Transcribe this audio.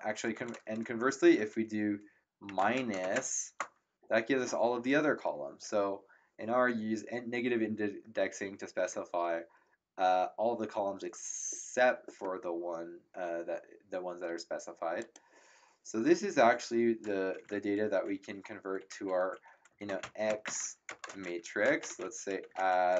Actually, and conversely, if we do minus, that gives us all of the other columns. So in R, you use negative indexing to specify all of the columns except for the ones that are specified. So this is actually the data that we can convert to our X matrix. Let's say add